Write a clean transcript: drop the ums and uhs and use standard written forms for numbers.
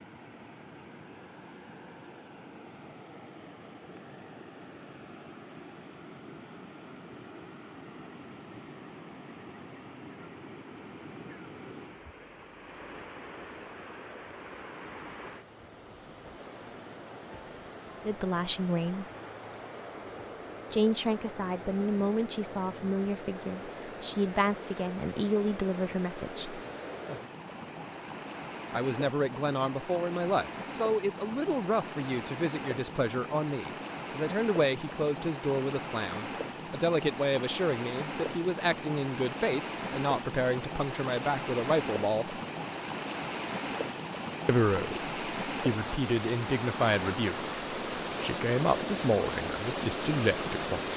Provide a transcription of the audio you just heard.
Did the lashing rain? Jane shrank aside, but in a moment she saw a familiar figure. She advanced again and eagerly delivered her message. I was never at Glenarm before in my life, so it's a little rough for you to visit your displeasure on me. As I turned away, he closed his door with a slam, a delicate way of assuring me that he was acting in good faith and not preparing to puncture my back with a rifle ball. Devereaux, he repeated in dignified rebuke. She came up this morning and the sister left at once.